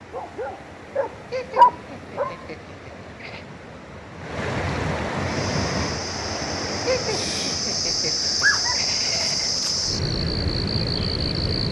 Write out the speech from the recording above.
(no speech)